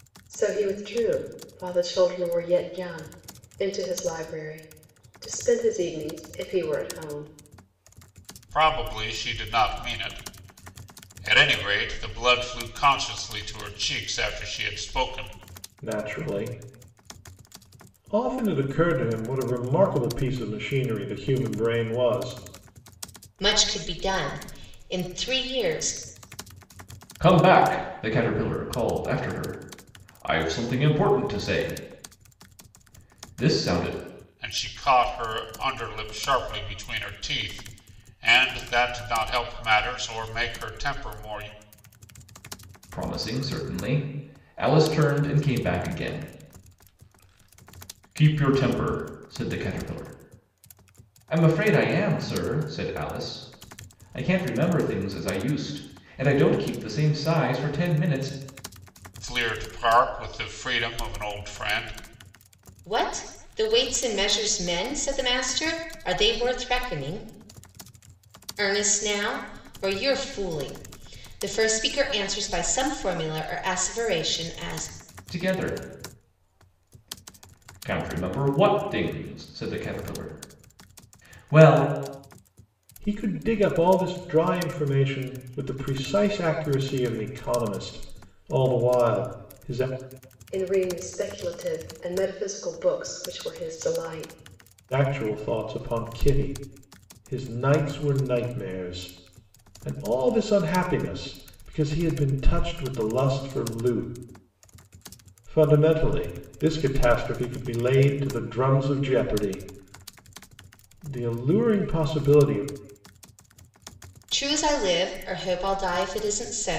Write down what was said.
So he withdrew, while the children were yet young, into his library, to spend his evenings if he were at home. Probably she did not mean it. At any rate, the blood flew consciously to her cheeks after she had spoken. Naturally. Often it occurred to him what a remarkable piece of machinery the human brain was. Much could be done in 3 years. Come back, the caterpillar called after her. I have something important to say. This sounded... And she caught her underlip sharply between her teeth, and that did not help matters or make her temper more... Promising, certainly. Alice turned and came back again. Keep your temper, said the caterpillar. I'm afraid I am, sir, said Alice. I can't remember things as I used, and I don't keep the same size for 10 minutes. Fleered Park with the freedom of an old friend. What? The weights and measures men, said the master, are they worth reckoning? Earnest now, or you're fooling. The first speaker answers by some formula or asseveration as together. Can't remember what things, said the caterpillar. Well, he could dig up all this dry information with the precise accuracy of an economist, all the while in reading the speculative and metaphysical books which were his delight. Actual thoughts upon Kitty. His nights were nightmares. And all this unhappiness because he had been touched with the lust for loot. Fundamentally, this catastrophe could be laid to the drums of jeopardy. The alluring possibility of... True as I live, or hope I'll die if it isn't so.